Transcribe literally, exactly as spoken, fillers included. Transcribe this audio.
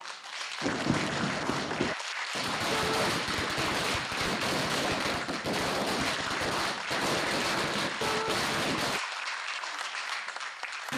(no speech)